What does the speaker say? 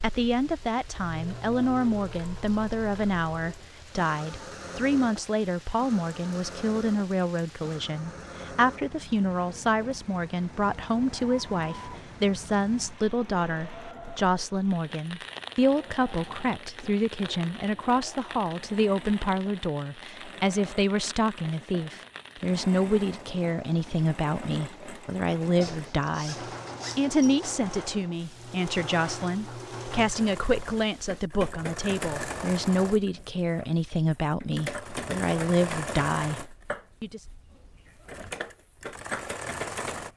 At the end of that time, Eleanor Morgan, the mother of an hour, died. 3 months later, Paul Morgan was killed in a railroad collision. After the funeral, Cyrus Morgan brought home to his wife their son's little daughter, Jocelyn Morgan. The old couple crept through the kitchen and across the hall to the open parlor door, as if they were stalking a thief. "There's nobody to care anything about me, whether I live or die." "Aunt Anise sent it to me," answered Jocelyn, casting a quick glance at the book on the table. "There's nobody to care anything about me, whether I live or die."